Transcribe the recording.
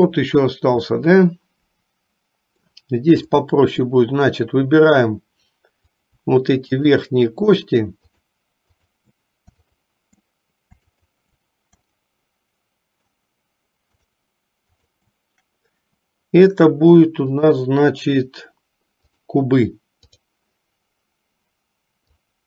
Вот еще остался, да? Здесь попроще будет. Значит, выбираем вот эти верхние кости. Это будет у нас, значит, кубы.